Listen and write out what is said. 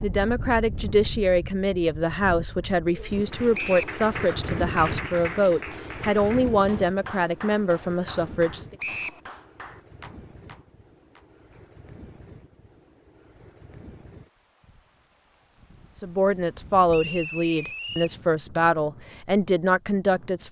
The Democratic Judiciary Committee of the House, which had refused to report suffrage to the House for a vote, had only one Democratic member from a suffrage state. Subordinates followed his lead in its first battle and did not conduct its